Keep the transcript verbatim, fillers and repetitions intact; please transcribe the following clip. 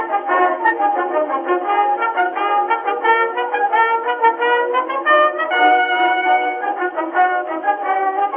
(no speech)